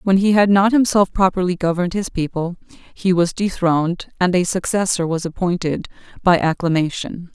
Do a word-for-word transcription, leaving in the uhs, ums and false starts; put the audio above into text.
When he had not himself properly governed his people, he was dethroned, and a successor was appointed by acclamation.